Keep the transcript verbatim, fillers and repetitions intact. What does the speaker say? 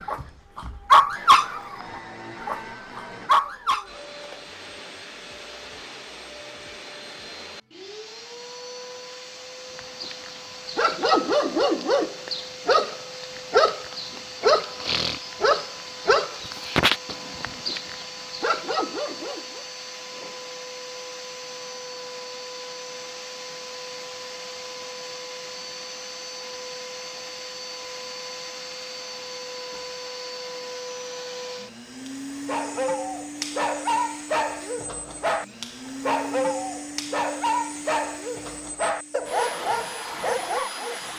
(no speech)